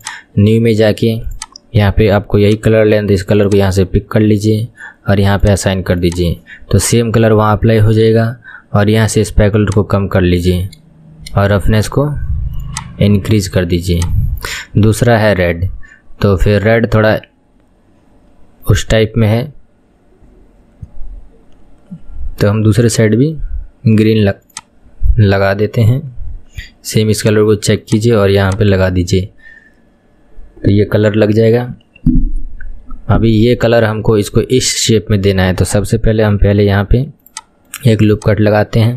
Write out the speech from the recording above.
New में जाके यहाँ पे आपको यही कलर लेना है, इस कलर को यहाँ से पिक कर लीजिए और यहाँ पे असाइन कर दीजिए, तो सेम कलर वहाँ अप्लाई हो जाएगा। और यहाँ से स्पेकुलर को कम कर लीजिए और रफनेस को इंक्रीज कर दीजिए। दूसरा है रेड, तो फिर रेड थोड़ा उस टाइप में है, तो हम दूसरे साइड भी ग्रीन लगा देते हैं। सेम इस कलर को चेक कीजिए और यहाँ पे लगा दीजिए, तो ये कलर लग जाएगा। अभी ये कलर हमको इसको इस शेप में देना है, तो सबसे पहले हम यहाँ पे एक लूप कट लगाते हैं।